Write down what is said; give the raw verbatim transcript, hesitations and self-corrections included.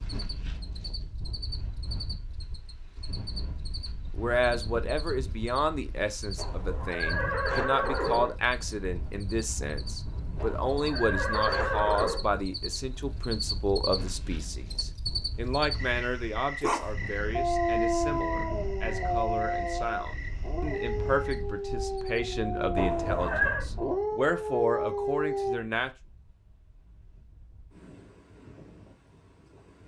Whereas whatever is beyond the essence of a thing could not be called accident in this sense, but only what is not caused by the essential principle of the species. In like manner, the objects are various and dissimilar as color and sound, in perfect participation of the intelligence. Wherefore, according to their natural